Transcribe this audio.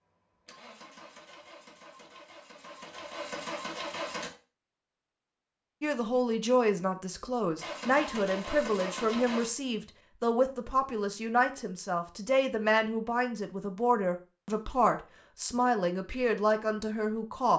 Here the holy joy is not disclosed, knighthood and privilege from him received, though with the populace unites himself. Today the man who binds it with a border apart, smiling, appeared like unto her who coughed.